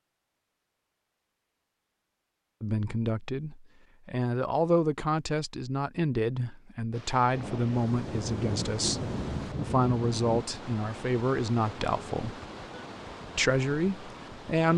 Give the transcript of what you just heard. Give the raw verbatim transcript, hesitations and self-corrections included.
have been conducted, and although the contest is not ended and the tide for the moment is against us, the final result in our favor is not doubtful. Treasury and